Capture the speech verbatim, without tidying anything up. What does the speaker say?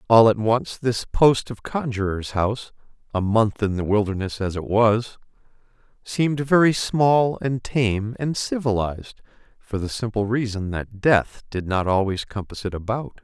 All at once this post of conjurer's house, a month in the wilderness as it was, seemed very small and tame and civilized, for the simple reason that death did not always compass it about.